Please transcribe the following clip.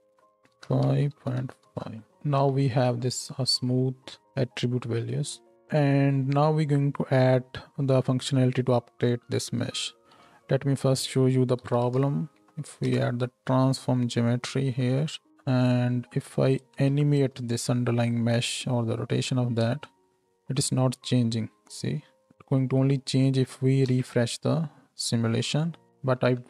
5.5. Now we have this smooth attribute values, and now we're going to add the functionality to update this mesh. Let me first show you the problem. If we add the transform geometry here, and if I animate this underlying mesh or the rotation of that, it is not changing. See, it's going to only change if we refresh the simulation, but I